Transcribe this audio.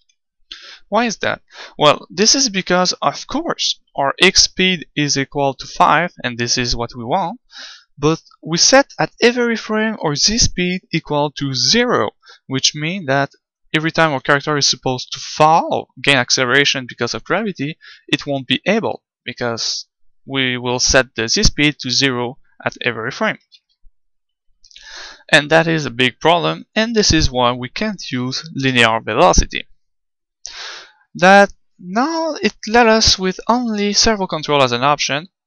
Why is that? Well, this is because, of course, our x speed is equal to 5, and this is what we want, but we set at every frame our z speed equal to 0, which means that every time our character is supposed to fall, gain acceleration because of gravity, it won't be able, because we will set the z speed to 0 at every frame. And that is a big problem, and this is why we can't use linear velocity. That now it let us with only servo control as an option,